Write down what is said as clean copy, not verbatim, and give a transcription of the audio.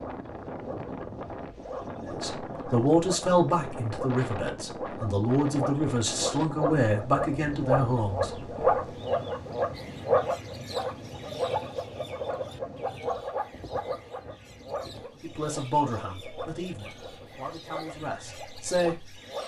The waters fell back into the riverbeds, and the lords of the rivers slunk away back again to their homes. The place of Bodrahan, at evening, while the camels rest, say,